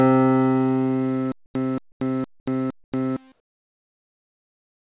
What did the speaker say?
(no speech)